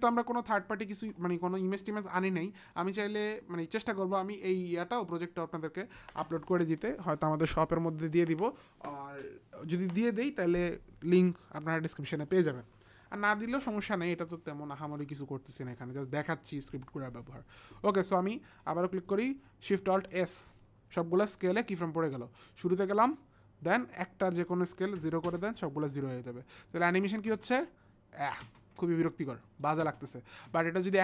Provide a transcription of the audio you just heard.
তো আমরা কোনো থার্ড পার্টি কিছু মানে কোনো ইমেজ টিমেজ আনি নেই। আমি চাইলে মানে চেষ্টা করবো আমি এই ইয়াটাও প্রজেক্টটা আপনাদেরকে আপলোড করে দিতে, হয়তো আমাদের শপের মধ্যে দিয়ে দিব, আর যদি দিয়ে দেই তাহলে লিঙ্ক আপনারা ডিসক্রিপশানে পেয়ে যাবেন, আর না দিলেও সমস্যা নেই, এটা তো তেমন আহামরি কিছু করতেছি না, এখানে জাস্ট দেখাচ্ছি স্ক্রিপ্টগুলোর ব্যবহার। ওকে, সো আমি আবারও ক্লিক করি, Shift-Alt-S, সবগুলো স্কেলে কিফ্রেম পড়ে গেল। শুরুতে গেলাম, দেন একটার যে কোনো স্কেল 0 করে দেন, সবগুলো 0 হয়ে যাবে। তাহলে অ্যানিমেশন কী হচ্ছে, খুবই বিরক্তিকর, বাজে লাগতেছে, বাট এটা যদি